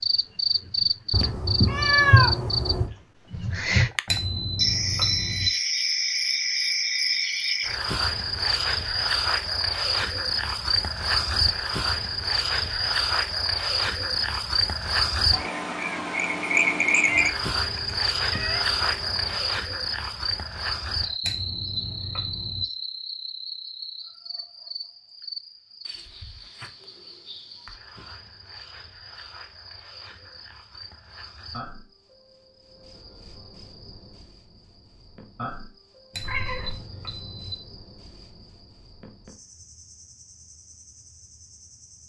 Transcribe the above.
(no speech)